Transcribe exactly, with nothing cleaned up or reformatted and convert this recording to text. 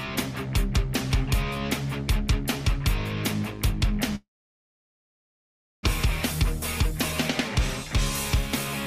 (no speech)